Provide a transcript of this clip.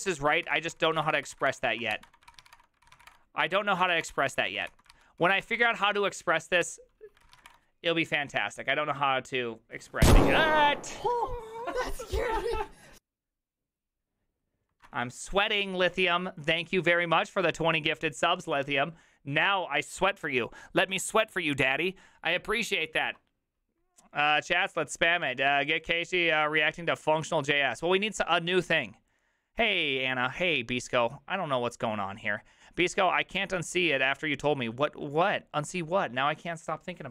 is right. I just don't know how to express that yet. When I figure out how to express this, it'll be fantastic. I don't know how to express it yet. Oh, that scared me. I'm sweating, Lithium. Thank you very much for the 20 gifted subs, Lithium. Now I sweat for you. Let me sweat for you, Daddy. I appreciate that. Chats, let's spam it. Get Casey reacting to functional JS. Well, we need a new thing. Hey, Anna. Hey, Bisco. I don't know what's going on here. Bisco, I can't unsee it after you told me. What? Unsee what? Now I can't stop thinking about it.